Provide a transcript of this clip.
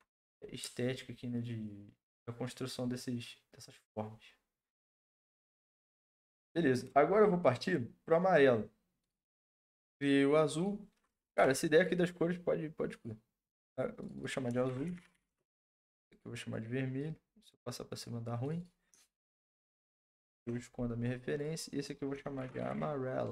estética aqui, né, da construção dessas formas. Beleza, agora eu vou partir pro amarelo e o azul. Cara, essa ideia aqui das cores pode escolher. Eu vou chamar de azul, aqui eu vou chamar de vermelho. Se eu passar para cima dá ruim. Eu escondo a minha referência e esse aqui eu vou chamar de amarelo.